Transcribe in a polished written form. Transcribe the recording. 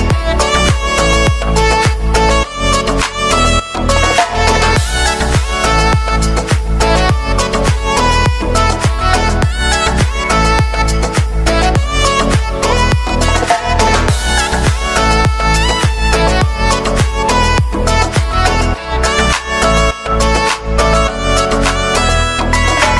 (no speech)